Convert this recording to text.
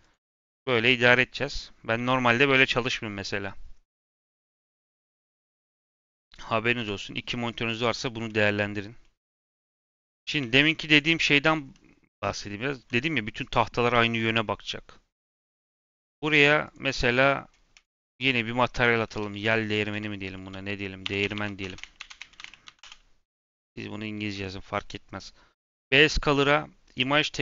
Böyle idare edeceğiz. Ben normalde böyle çalışmıyorum mesela. Haberiniz olsun. 2 monitörünüz varsa bunu değerlendirin. Şimdi deminki dediğim şeyden bahsedeyim biraz. Dedim ya, bütün tahtalar aynı yöne bakacak. Buraya mesela yeni bir materyal atalım. Yel değirmeni mi diyelim buna? Ne diyelim? Değirmen diyelim. Siz bunu İngilizce yazın, fark etmez. Base Color'a imaj